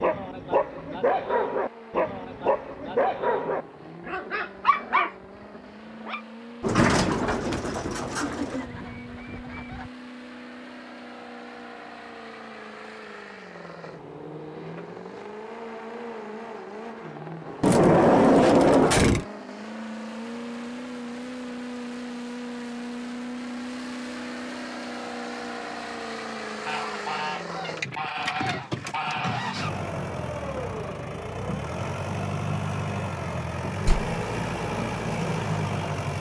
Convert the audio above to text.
(no speech)